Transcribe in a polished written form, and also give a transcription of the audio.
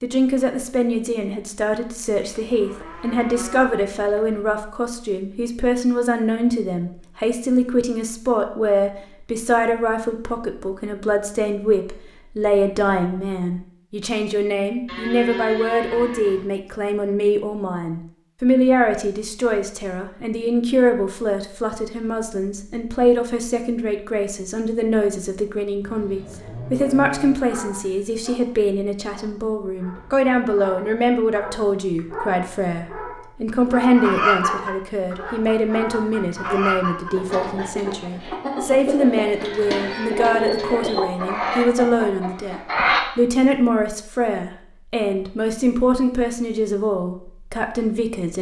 The drinkers at the Spaniards Inn had started to search the heath, and had discovered a fellow in rough costume, whose person was unknown to them, hastily quitting a spot where, beside a rifled pocketbook and a blood-stained whip, lay a dying man. You change your name, you never by word or deed make claim on me or mine. Familiarity destroys terror, and the incurable flirt fluttered her muslins and played off her second-rate graces under the noses of the grinning convicts, with as much complacency as if she had been in a Chatham ballroom. "Go down below and remember what I've told you," cried Frere. And comprehending at once what had occurred, he made a mental minute of the name of the defaulting sentry. Save for the man at the wheel and the guard at the quarter railing, he was alone on the deck. Lieutenant Maurice Frere, and, most important personages of all, Captain Vickers